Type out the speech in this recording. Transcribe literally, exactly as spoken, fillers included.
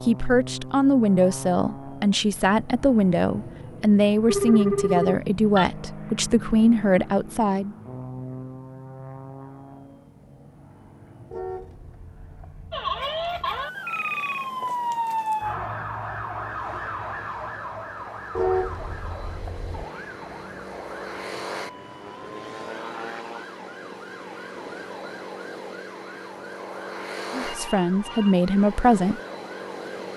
He perched on the windowsill, and she sat at the window, and they were singing together a duet, which the queen heard outside. His friends had made him a present.